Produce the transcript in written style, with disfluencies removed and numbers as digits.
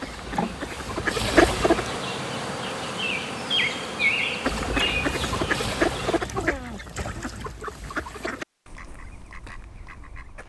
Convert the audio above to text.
(no speech)